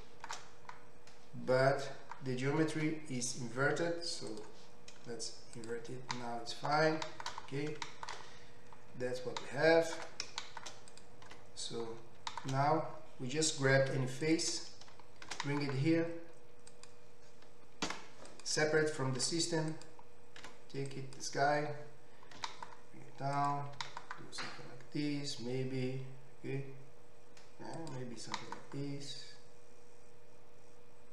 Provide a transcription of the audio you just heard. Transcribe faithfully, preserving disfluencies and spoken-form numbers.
but the geometry is inverted, so let's invert it. Now it's fine. Okay, that's what we have. So now we just grab any face, bring it here, separate from the system, take it, this guy, bring it down, do something like this, maybe, okay, yeah, maybe something like this.